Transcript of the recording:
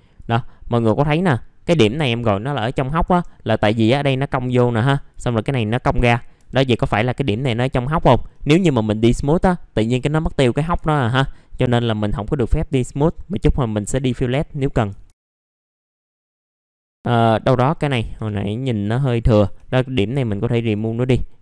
Đó, mọi người có thấy nè, cái điểm này em gọi nó là ở trong hốc á, là tại vì ở đây nó cong vô nè ha, xong rồi cái này nó cong ra. Đó, vậy có phải là cái điểm này nó ở trong hốc không? Nếu như mà mình đi smooth á, tự nhiên cái nó mất tiêu cái hốc đó ha. Cho nên là mình không có được phép đi smooth, mà chút hồi mình sẽ đi fillet nếu cần. Đâu đó cái này hồi nãy nhìn nó hơi thừa. Đó, điểm này mình có thể remove nó đi.